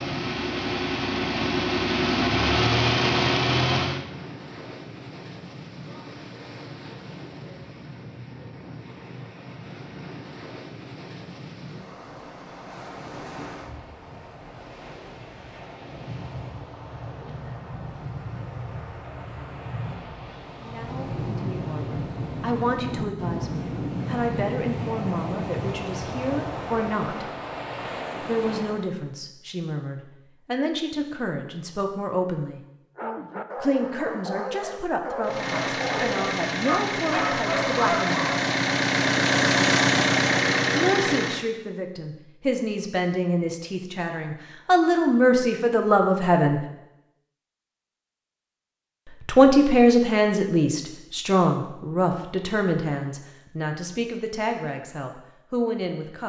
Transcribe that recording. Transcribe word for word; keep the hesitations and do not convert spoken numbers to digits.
I want you to advise me. Had I better inform Mama that Richard is here or not? There was no difference, she murmured, and then she took courage and spoke more openly. Clean curtains are just put up throughout the house, and I'll have no portrait pipes to blacken them. Mercy, shrieked the victim, his knees bending and his teeth chattering. A little mercy for the love of heaven. Twenty pairs of hands at least, strong, rough, determined hands, not to speak of the tag rag's help, who went in with cups.